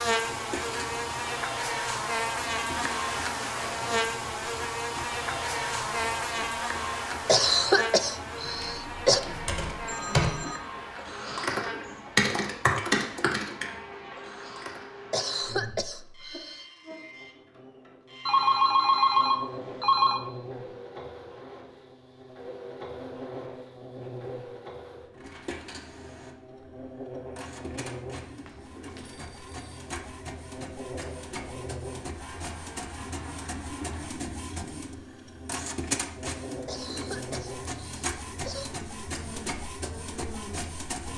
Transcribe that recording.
(no speech)